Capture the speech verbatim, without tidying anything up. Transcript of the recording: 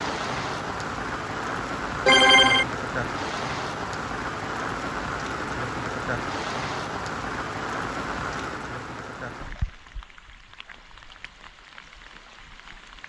(no speech)